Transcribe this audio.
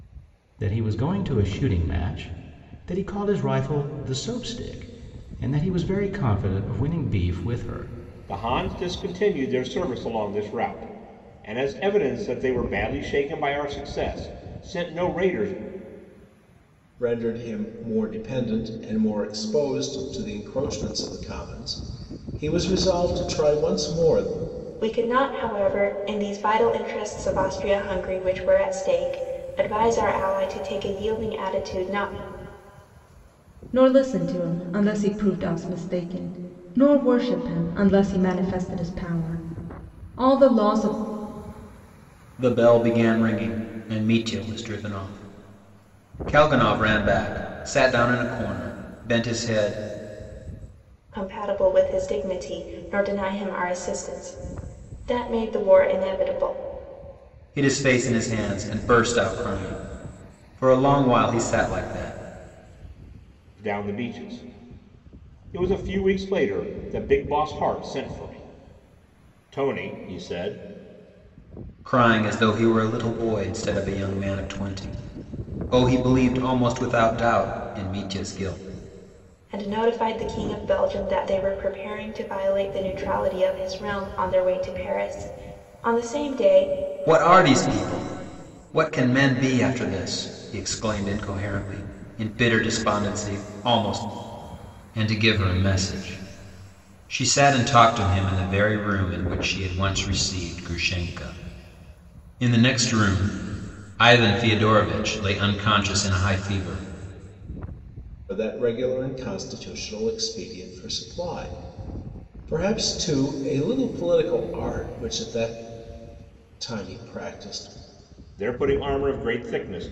that he was going to a shooting match, that he called his rifle the Soap Stick, and that he was very confident of winning beef with her. The Hans discontinued their service along this route, and as evidence that they were badly shaken by our success, sent no raiders, rendered him more dependent and more exposed to the encroachments of the Commons. He was resolved to try once more. We could not, however, in these vital interests of Austria-Hungary which were at stake, advise our ally to take a yielding attitude nor listen to him unless he proved us mistaken, nor worship him unless he manifested his power. All the laws of... The bell began ringing, and Mitya was driven off. Kalganov ran back, sat down in a corner, bent his head. Compatible with his dignity, nor deny him our assistance. That made the war inevitable. Hid his face in his hands and burst out crying. For a long while he sat like that. Down the beaches. It was a few weeks later that Big Boss Hart sent for me. Tony, he said, crying as though he were a little boy instead of a young man of 20. Oh, he believed almost without doubt in Mitya's guilt. And notified the King of Belgium that they were preparing to violate the neutrality of his realm on their way to Paris. On the same day... What are these people? What can men be after this? He exclaimed incoherently, in bitter despondency, almost, and to give her a message. She sat and talked to him in the very room in which she had once received Grushenka. In the next room, Ivan Fyodorovich lay unconscious in a high fever. For that regular and constitutional expedient for supply. Perhaps, too, a little political art, which at that time he practiced. They're putting armor of great thickness